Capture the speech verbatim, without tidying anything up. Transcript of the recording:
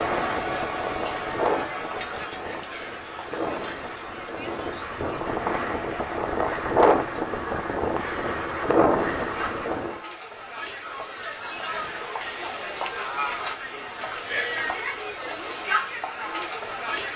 (no speech)